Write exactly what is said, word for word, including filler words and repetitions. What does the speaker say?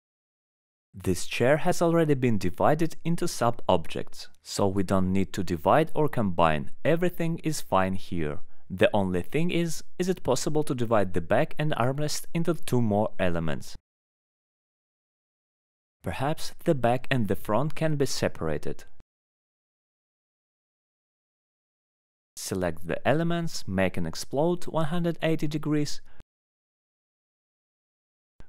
This chair has already been divided into sub-objects, so we don't need to divide or combine. Everything is fine here. The only thing is, is it possible to divide the back and armrest into two more elements? Perhaps the back and the front can be separated. Select the elements, make an explode one hundred eighty degrees,